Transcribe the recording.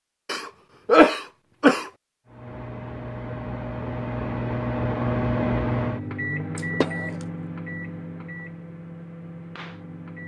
(no speech)